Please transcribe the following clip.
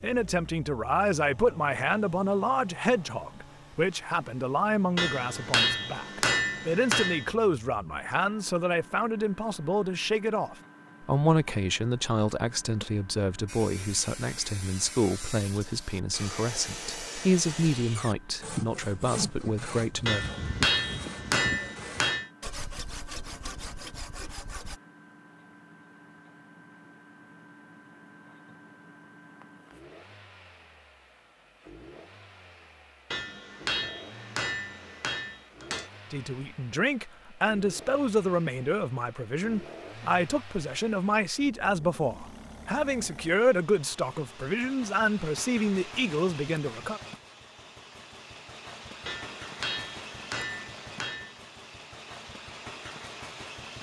In attempting to rise, I put my hand upon a large hedgehog, which happened to lie among the grass upon its back. It instantly closed round my hand so that I found it impossible to shake it off. On one occasion, the child accidentally observed a boy who sat next to him in school playing with his penis and caressing it. He is of medium height, not robust but with great nerve. To eat and drink, and dispose of the remainder of my provision, I took possession of my seat as before. Having secured a good stock of provisions, and perceiving the eagles begin to recover,